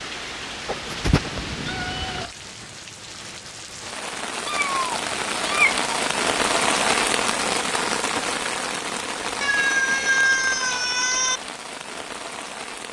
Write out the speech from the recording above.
(no speech)